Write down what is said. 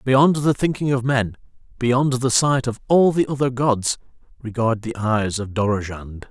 Beyond the thinking of men, beyond the sight of all the other gods, regard the eyes of Dorozhand.